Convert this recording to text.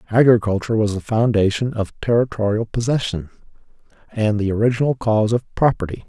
Agriculture was the foundation of territorial possession and the original cause of property.